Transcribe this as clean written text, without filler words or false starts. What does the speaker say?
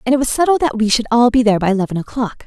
and it was settled that we should all be there by 11 o'clock.